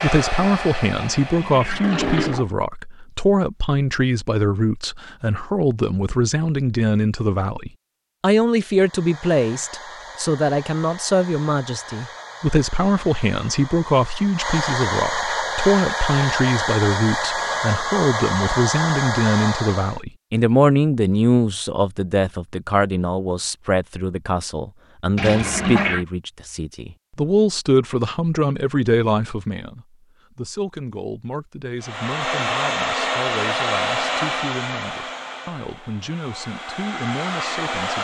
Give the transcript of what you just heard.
With his powerful hands, he broke off huge pieces of rock, tore up pine trees by their roots, and hurled them with resounding din into the valley. I only fear to be placed, so that I cannot serve your majesty. With his powerful hands, he broke off huge pieces of rock, tore up pine trees by their roots, and hurled them with resounding din into the valley. In the morning, the news of the death of the cardinal was spread through the castle, and then speedily reached the city. The wool stood for the humdrum everyday life of man. The silk and gold marked the days of mirth and gladness, always, alas, too few in number. When Juno sent 2 enormous serpents